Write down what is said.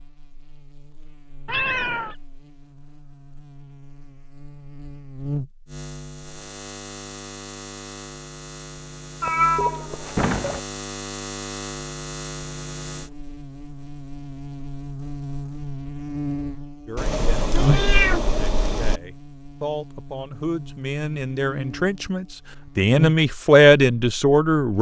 Upon Hood's men in their entrenchments, the enemy fled in disorder.